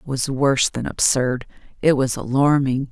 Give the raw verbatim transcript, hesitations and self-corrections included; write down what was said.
was worse than absurd. It was alarming.